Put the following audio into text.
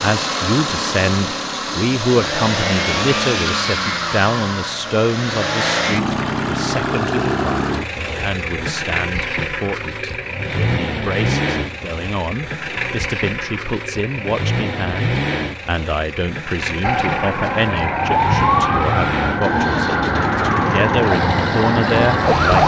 As you descend, we who accompany the litter will set it down on the stones of the street the second you depart, and would stand before it. The embraces are going on. Mr. Bintrey puts in, watch in hand, and I don't presume to offer any objection to your having got yourselves together in the corner there, like